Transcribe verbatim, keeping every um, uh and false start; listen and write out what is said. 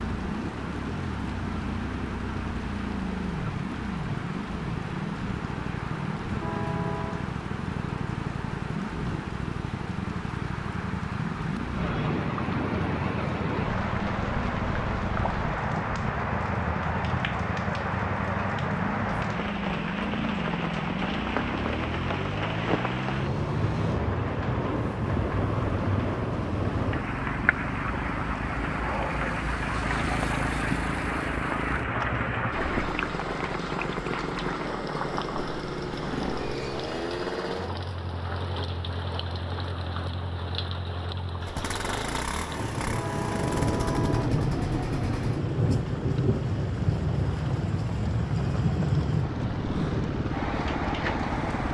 (no speech)